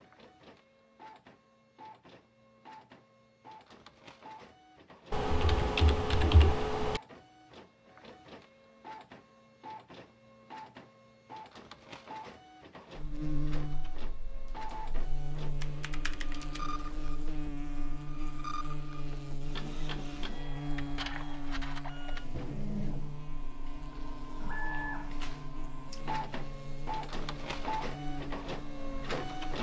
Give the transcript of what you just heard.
(no speech)